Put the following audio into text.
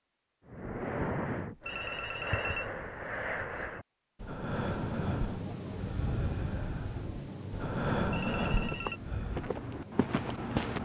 (no speech)